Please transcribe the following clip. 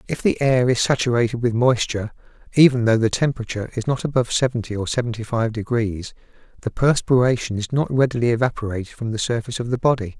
If the air is saturated with moisture, even though the temperature is not above 70 or 75 degrees, the perspiration is not readily evaporated from the surface of the body.